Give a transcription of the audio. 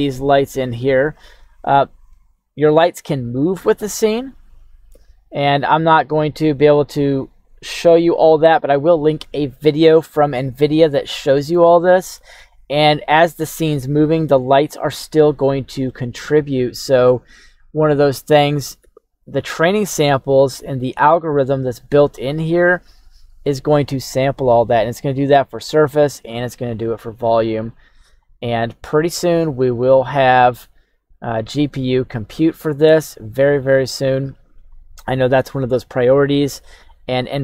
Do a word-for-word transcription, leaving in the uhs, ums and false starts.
these lights in here. Uh, your lights can move with the scene, and I'm not going to be able to show you all that, but I will link a video from NVIDIA that shows you all this. And as the scene's moving, the lights are still going to contribute. So one of those things, the training samples and the algorithm that's built in here is going to sample all that, and it's going to do that for surface, and it's going to do it for volume. And pretty soon we will have uh, G P U compute for this, very very soon. I know that's one of those priorities, and